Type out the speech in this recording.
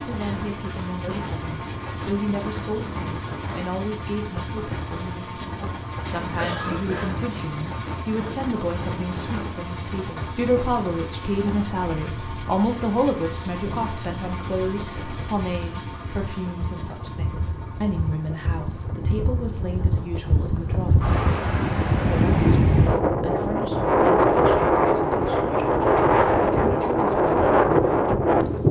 Navigated among reasons, though he never spoke to me, and always gave much looking for me. Sometimes when he was in good humor, he would send the boy something sweet from his table. Fyodor Pavlovich paid him a salary, almost the whole of which Smerdyakov spent on clothes, pomade, perfumes, and such things. In the dining room in the house, the table was laid as usual in the drawing room, and furnished with old-fashioned ostentation. The furniture was well